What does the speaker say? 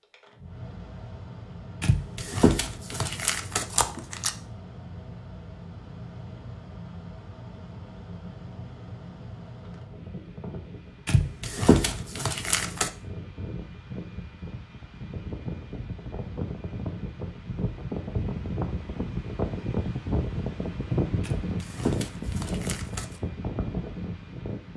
(no speech)